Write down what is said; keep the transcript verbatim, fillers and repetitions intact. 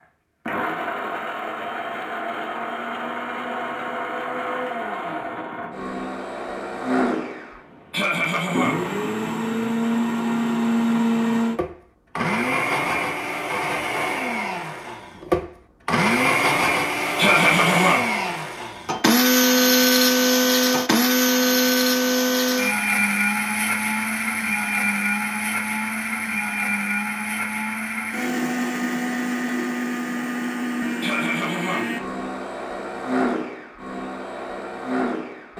(no speech)